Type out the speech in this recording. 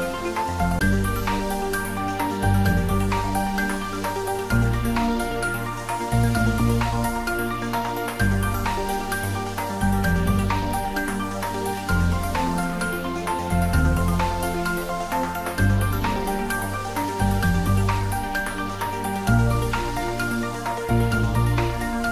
(no speech)